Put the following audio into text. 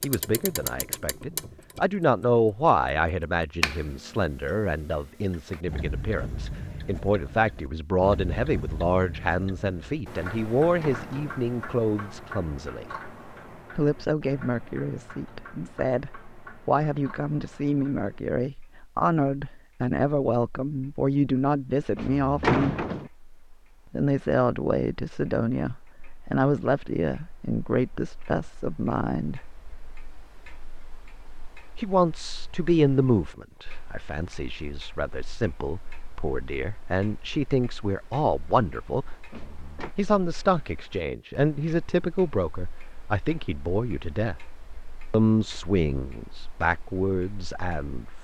He was bigger than I expected. I do not know why I had imagined him slender and of insignificant appearance. In point of fact, he was broad and heavy, with large hands and feet, and he wore his evening clothes clumsily. Calypso gave Mercury a seat and said, "Why have you come to see me, Mercury? Honored and ever welcome, for you do not visit me often." Then they sailed away to Sidonia, and I was left here in great distress of mind. She wants to be in the movement. I fancy she's rather simple, poor dear, and she thinks we're all wonderful. He's on the stock exchange, and he's a typical broker. I think he'd bore you to death. Swings backwards and